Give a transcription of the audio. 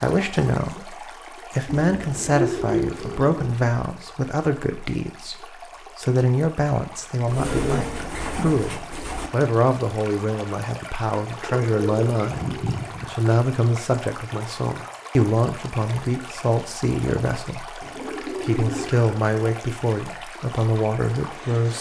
I wish to know if man can satisfy you for broken vows with other good deeds, so that in your balance they will not be light. Truly, if I rob the Holy Realm, I have the power to treasure in my mind, which shall now become the subject of my soul. You launch upon the deep salt sea your vessel, keeping still my wake before you upon the waters that flows